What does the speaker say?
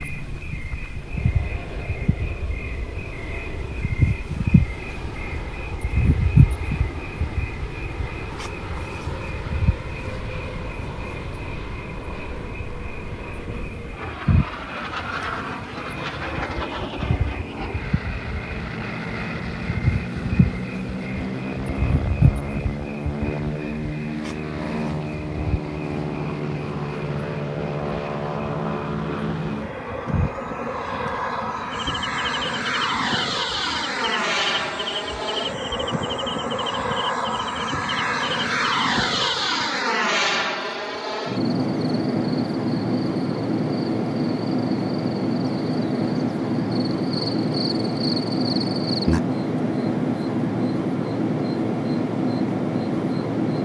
(no speech)